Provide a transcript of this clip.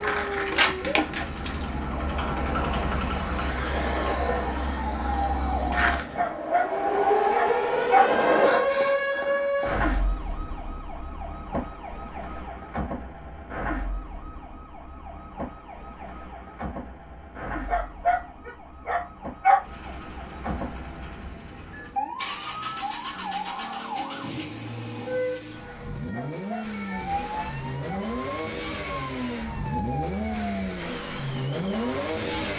(no speech)